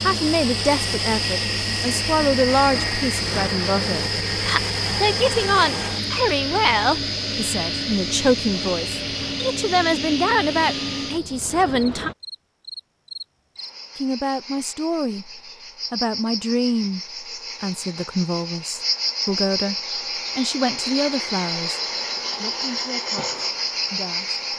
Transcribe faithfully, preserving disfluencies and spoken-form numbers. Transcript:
Hatton made a desperate effort and swallowed a large piece of bread and butter. "They're getting on very well," he said in a choking voice. "Each of them has been down about eighty-seven times." "Talking about my story, about my dream," answered the convolvulus, Golgotha, and she went to the other flowers, looked into their cups, and asked,